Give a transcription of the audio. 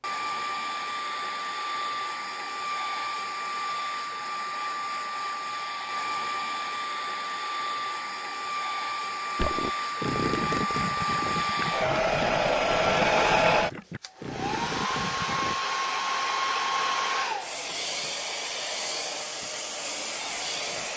(no speech)